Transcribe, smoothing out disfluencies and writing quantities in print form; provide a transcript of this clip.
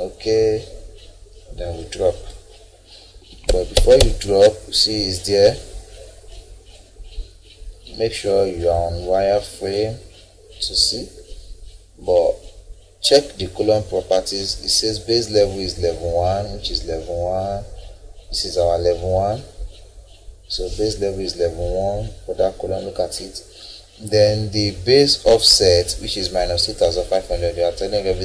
Okay, then we drop. But before you drop, you see it's there. Make sure you are on wireframe to see, but check the column properties. It says base level is level 1, which is level 1. This is our level 1. So base level is level 1 for that column. Look at it. Then the base offset, which is minus 2500, you are telling